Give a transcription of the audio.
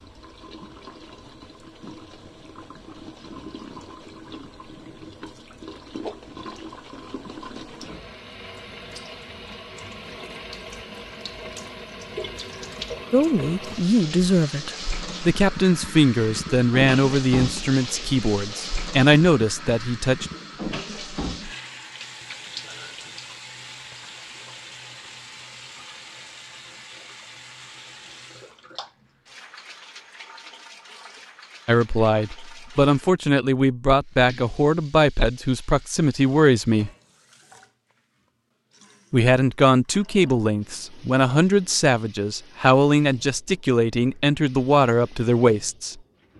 Only you deserve it. The captain's fingers then ran over the instrument's keyboards, and I noticed that he touched... I replied, but unfortunately we brought back a horde of bipeds whose proximity worries me. We hadn't gone 2 cable lengths when 100 savages, howling and gesticulating, entered the water up to their waists.